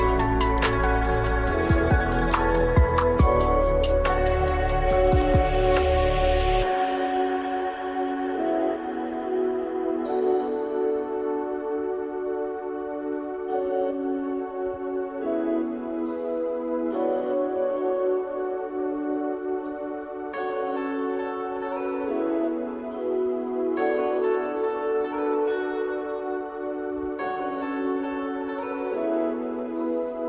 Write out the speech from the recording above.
(no speech)